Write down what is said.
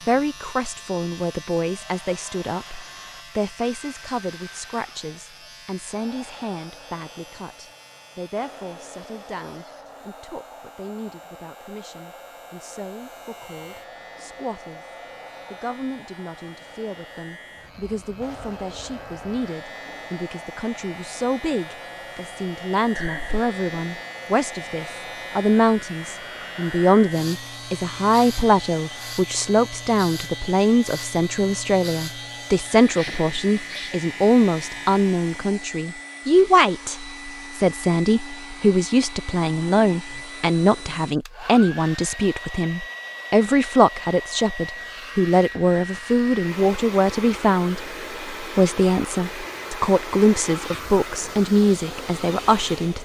Very crestfallen were the boys as they stood up, their faces covered with scratches and Sandy's hand badly cut. They therefore settled down and took what they needed without permission, and so were called squatters. The government did not interfere with them, because the wool from their sheep was needed, and because the country was so big, there seemed land enough for everyone. West of this are the mountains, and beyond them is a high plateau which slopes down to the plains of Central Australia. This central portion is an almost unknown country. "You wait," said Sandy, who was used to playing alone and not to having anyone dispute with him. Every flock had its shepherd, who led it wherever food and water were to be found, was the answer. It caught glimpses of books and music as they were ushered into